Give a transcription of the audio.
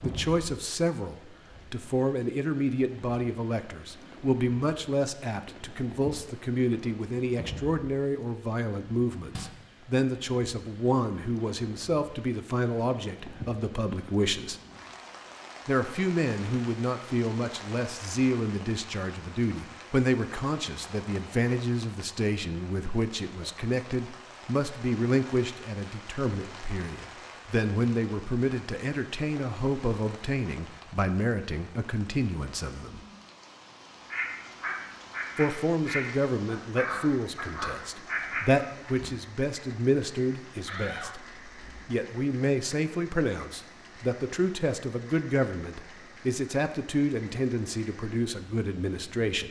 The choice of several to form an intermediate body of electors will be much less apt to convulse the community with any extraordinary or violent movements than the choice of one who was himself to be the final object of the public wishes. There are few men who would not feel much less zeal in the discharge of a duty when they were conscious that the advantages of the station with which it was connected must be relinquished at a determinate period, than when they were permitted to entertain a hope of obtaining, by meriting, a continuance of them. For forms of government let fools contest. That which is best administered is best. Yet we may safely pronounce that the true test of a good government is its aptitude and tendency to produce a good administration.